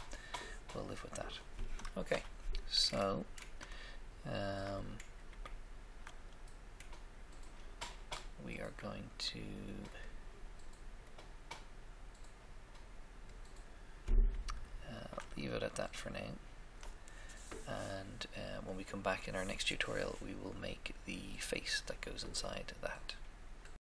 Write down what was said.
we'll live with that. Okay, so we are going to leave it at that for now, and when we come back in our next tutorial we will make the face that goes inside that.